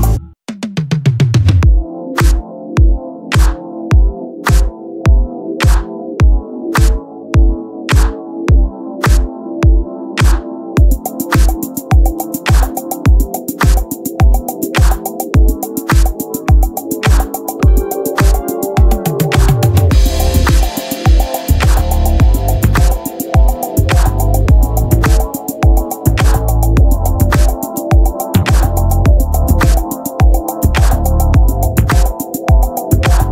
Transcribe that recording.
(no speech)